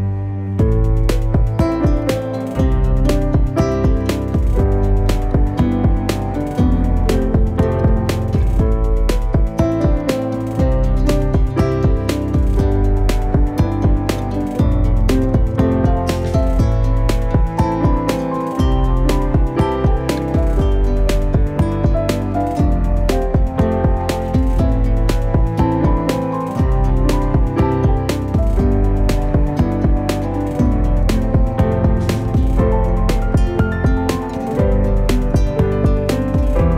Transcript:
(no speech)